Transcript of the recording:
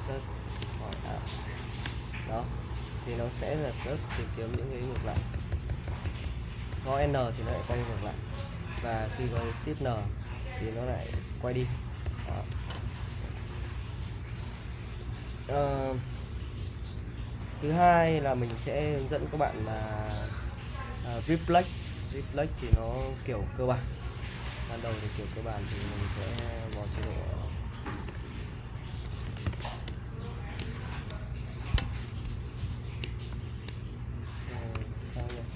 search hỏi app đó thì nó sẽ là search tìm kiếm những cái ngược lại. Gõ N thì nó lại quay ngược lại, và khi có Shift N thì nó lại quay đi. Đó. Thứ hai là mình sẽ hướng dẫn các bạn là reflect. Reflect thì nó kiểu cơ bản. Ban đầu thì kiểu cơ bản thì mình sẽ vào chế độ